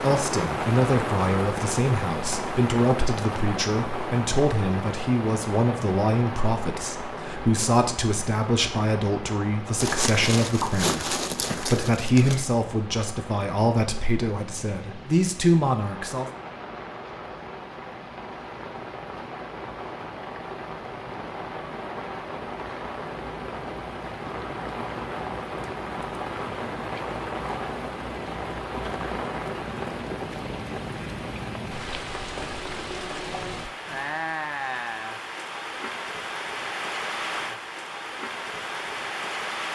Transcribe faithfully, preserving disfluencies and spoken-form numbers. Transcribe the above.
Austin, another friar of the same house, interrupted the preacher and told him that he was one of the lying prophets, who sought to establish by adultery the succession of the crown, but that he himself would justify all that Peto had said. These two monarchs all